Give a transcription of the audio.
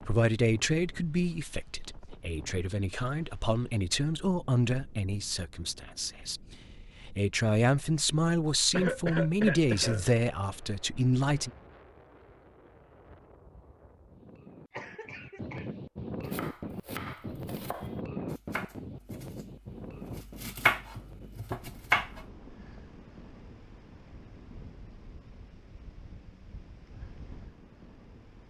provided a trade could be effected, a trade of any kind, upon any terms, or under any circumstances. A triumphant smile was seen for many days thereafter to enlighten.